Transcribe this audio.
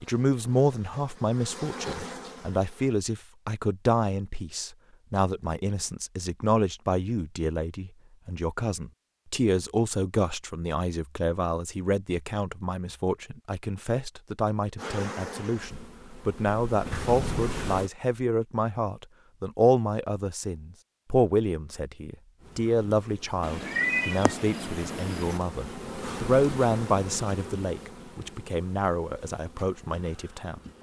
It removes more than half my misfortune, and I feel as if I could die in peace, now that my innocence is acknowledged by you, dear lady, and your cousin." Tears also gushed from the eyes of Clerval as he read the account of my misfortune. I confessed that I might obtain absolution, but now that falsehood lies heavier at my heart than all my other sins. "Poor William," said he, "dear lovely child, he now sleeps with his angel mother." The road ran by the side of the lake, which became narrower as I approached my native town.